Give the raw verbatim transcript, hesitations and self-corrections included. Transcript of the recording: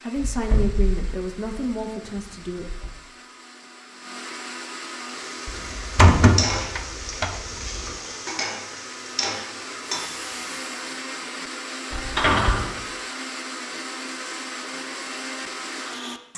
Having signed the agreement, there was nothing more for Tess to do.